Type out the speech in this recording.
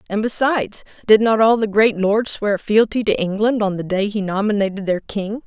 And besides, did not all the great lords swear fealty to England on the day he nominated their king?